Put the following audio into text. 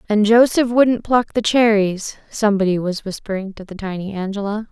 And Joseph wouldn't pluck the cherries, somebody was whispering to the tiny Angela.